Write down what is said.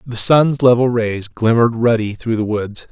The sun's level rays glimmered ruddy through the woods.